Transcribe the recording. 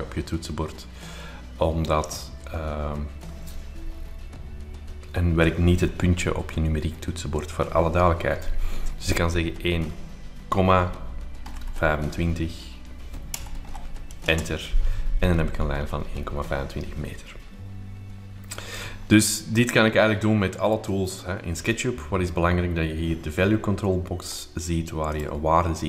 op je toetsenbord. Omdat en werkt niet het puntje op je numeriek toetsenbord, voor alle duidelijkheid. Dus ik kan zeggen 1,25, enter, en dan heb ik een lijn van 1,25 meter. Dus dit kan ik eigenlijk doen met alle tools in SketchUp. Wat is belangrijk dat je hier de value control box ziet waar je een waarde ziet.